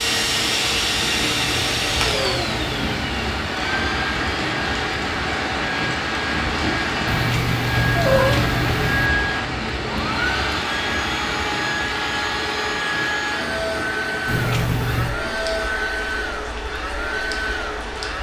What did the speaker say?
(no speech)